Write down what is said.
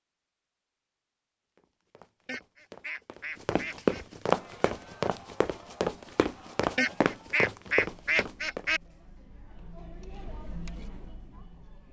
(no speech)